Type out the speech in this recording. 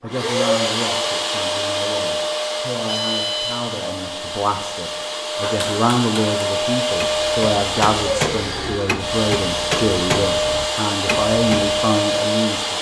I guess around the rock it's something I want. Till I have powder enough to blast it. I guess around the lords of the people, till I have gathered strength to overthrow them, still we will. And if I only find a means to